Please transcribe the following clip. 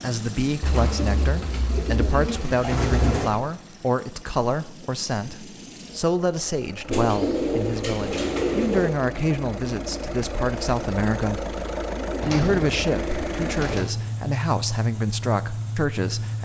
as the bee collects nectar and departs without injuring the flower, or its colour or scent, so let a sage dwell in his village. Even during our occasional visits to this part of South America, we heard of a ship, 2 churches, and a house having been struck,